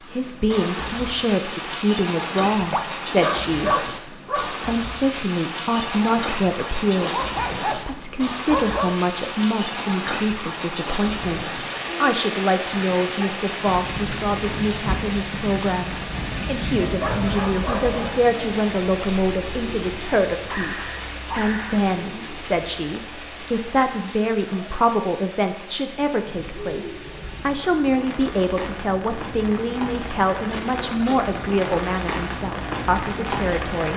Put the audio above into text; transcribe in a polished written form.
"His being so sure of succeeding is wrong," said she, "and certainly ought not to have appeared. But consider how much it must increase his disappointment. I should like to know if Mr. Fogg foresaw this mishap in his program. And here's an engineer who doesn't dare to run the locomotive into this herd of geese. And then," said she, "if that very improbable event should ever take place, I shall merely be able to tell what Bingley may tell in a much more agreeable manner himself. Crosses a territory